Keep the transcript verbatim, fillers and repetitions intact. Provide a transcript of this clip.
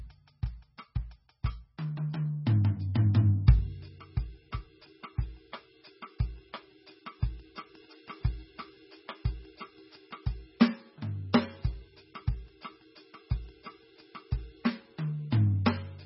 (no speech)